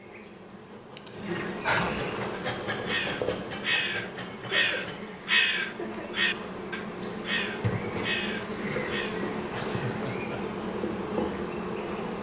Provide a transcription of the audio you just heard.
(no speech)